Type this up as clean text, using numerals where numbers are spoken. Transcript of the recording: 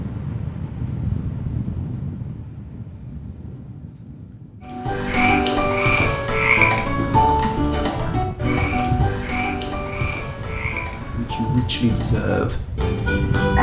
Which you richly deserve.